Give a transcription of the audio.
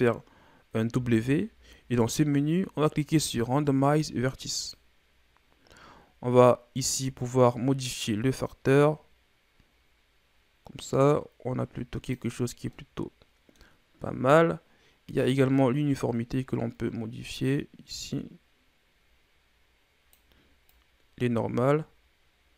faire un W. Et dans ce menu, on va cliquer sur Randomize Vertices. On va ici pouvoir modifier le facteur. Comme ça, on a plutôt quelque chose qui est plutôt pas mal. Il y a également l'uniformité que l'on peut modifier ici. Les normales.